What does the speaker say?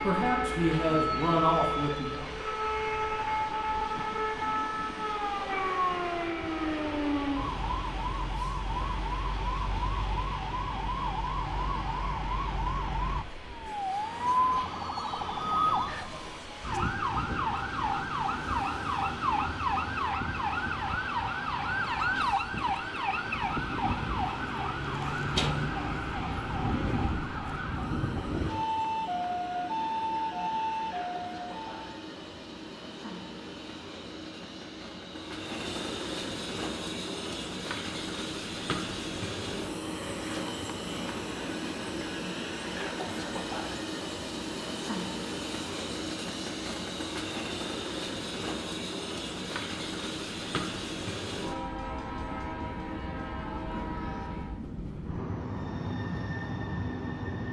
Perhaps he has run off with you.